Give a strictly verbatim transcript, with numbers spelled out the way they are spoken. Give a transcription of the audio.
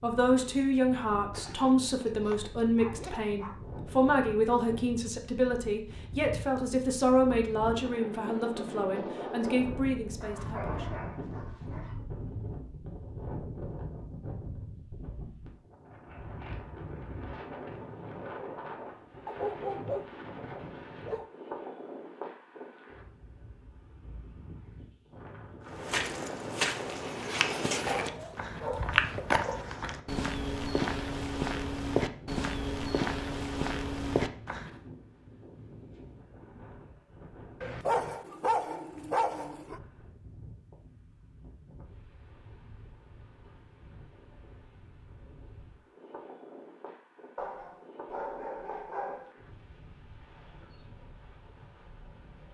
Of those two young hearts, Tom's suffered the most unmixed pain, for Maggie, with all her keen susceptibility, yet felt as if the sorrow made larger room for her love to flow in and gave breathing space to her passion.